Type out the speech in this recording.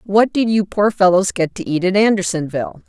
What did you poor fellows get to eat at Andersonville?